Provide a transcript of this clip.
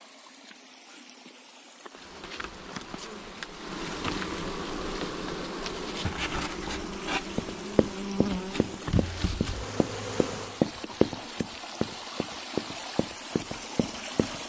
(no speech)